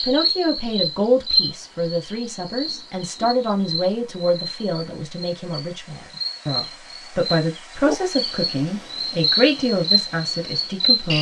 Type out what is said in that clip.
Pinocchio paid a gold piece for the 3 suppers and started on his way toward the field that was to make him a rich man. But by the process of cooking, a great deal of this acid is decomposed